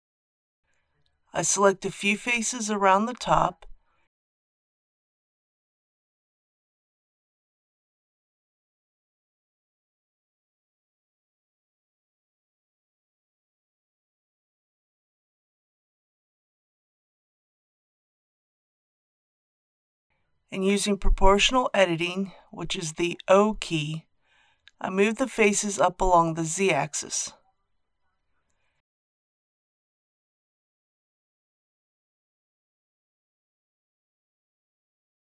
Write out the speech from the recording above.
I select a few faces around the top and using proportional editing, which is the O key, I move the faces up along the Z-axis.